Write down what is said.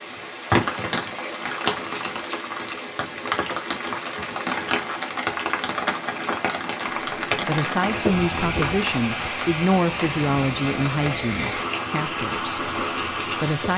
But aside from these propositions, ignore physiology and hygiene, factors. But aside